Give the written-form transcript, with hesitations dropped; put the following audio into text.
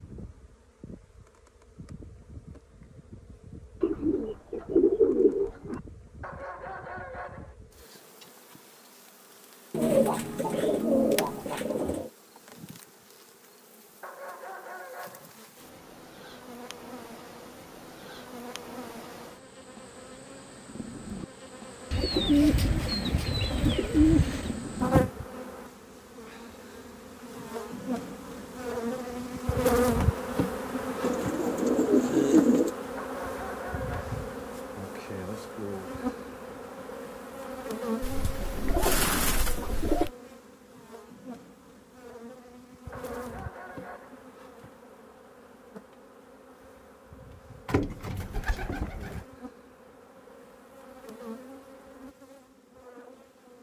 (no speech)